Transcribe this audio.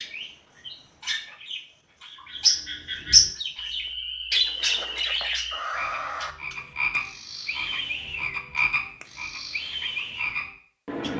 (no speech)